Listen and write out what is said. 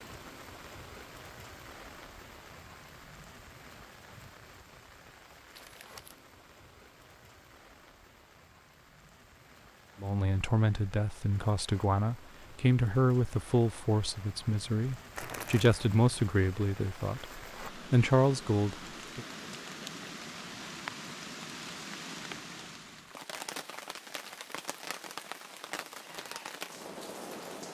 Lonely and tormented death in Costaguana came to her with the full force of its misery. She jested most agreeably, they thought, and Charles Gould